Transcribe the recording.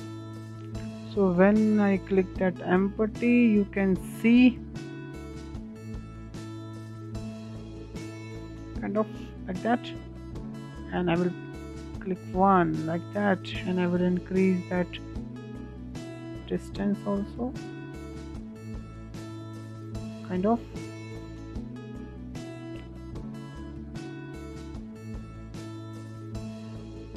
So when I click that empathy, you can see kind of like that, and I will click 1 like that, and I will increase that distance also, kind of.